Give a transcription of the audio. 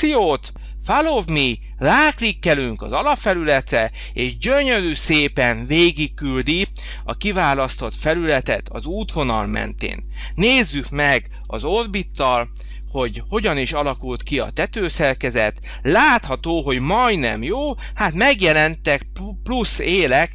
akciót, follow me, ráklikkelünk az alapfelületre, és gyönyörű szépen végigküldi a kiválasztott felületet az útvonal mentén. Nézzük meg az Orbittal, hogy hogyan is alakult ki a tetőszerkezet. Látható, hogy majdnem jó, hát megjelentek plusz élek